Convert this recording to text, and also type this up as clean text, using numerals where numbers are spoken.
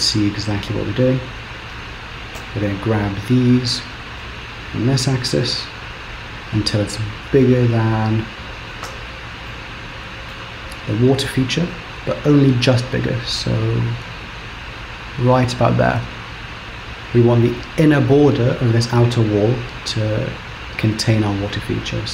see exactly what we're doing. We're going to grab these on this axis until it's bigger than the water feature, but only just bigger, so right about there. We want the inner border of this outer wall to contain our water feature.